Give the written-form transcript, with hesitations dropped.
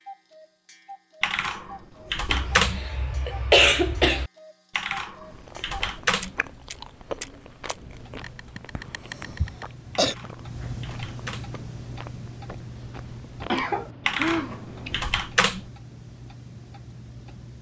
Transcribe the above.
(no speech)